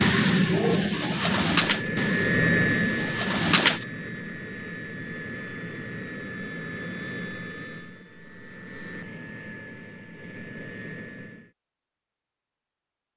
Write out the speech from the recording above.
(no speech)